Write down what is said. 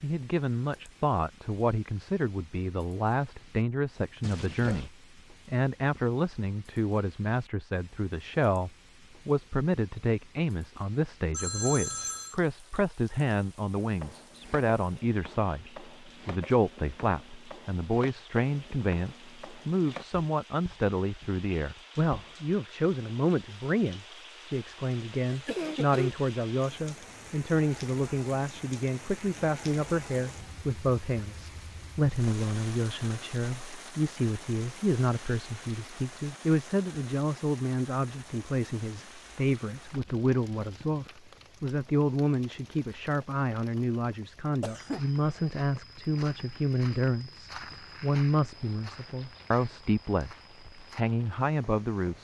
He had given much thought to what he considered would be the last dangerous section of the journey, and after listening to what his master said through the shell, was permitted to take Amos on this stage of the voyage. Chris pressed his hand on the wings, spread out on either side. With a jolt they flapped, and the boy's strange conveyance moved somewhat unsteadily through the air. "Well, you have chosen a moment to bring him," she exclaimed again, nodding towards Alyosha, and turning to the looking-glass she began quickly fastening up her hair with both hands. "Let him alone, Alyosha, my cherub. You see what he is. He is not a person for you to speak to." It was said that the jealous old man's object in placing his favorite with the widow Morozov was that the old woman should keep a sharp eye on her new lodger's conduct. You mustn't ask too much of human endurance. One must be merciful. Narrow, steep ledge, hanging high above the roofs,